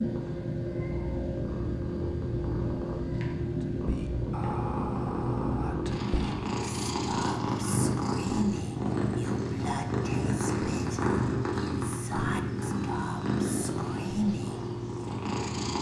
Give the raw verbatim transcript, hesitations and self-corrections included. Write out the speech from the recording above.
(no speech)